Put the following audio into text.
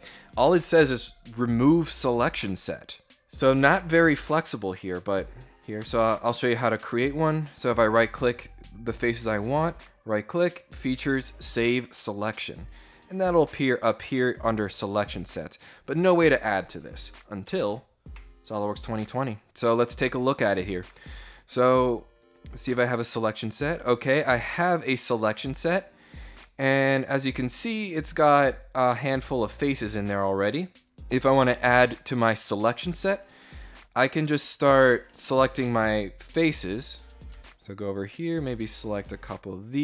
All it says is remove selection set. So not very flexible here, but here. So I'll show you how to create one. So if I right click the faces I want, right click, features, save selection. And that'll appear up here under selection sets, but no way to add to this until SOLIDWORKS 2020. So let's take a look at it here. So let's see if I have a selection set. Okay, I have a selection set. And as you can see, it's got a handful of faces in there already. If I want to add to my selection set, I can just start selecting my faces. So go over here, maybe select a couple of these.